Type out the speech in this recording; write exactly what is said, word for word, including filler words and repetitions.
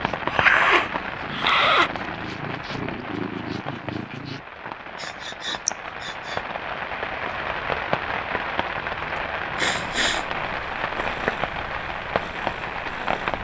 (no speech)